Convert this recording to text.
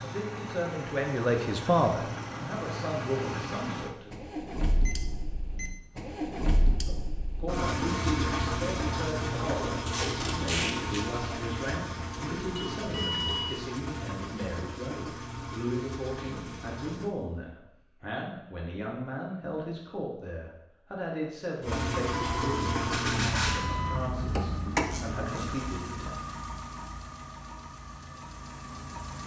Determined to emulate his father, and have a son born of some sort of... Former BT first served the whole of the illustrious ranks and became the celebrity of kissing the hand of Mary's brother. Louis XIV had been born there, and, when a young man held his court there, had added several basic privileges to the upper classes, and had completed the 10th.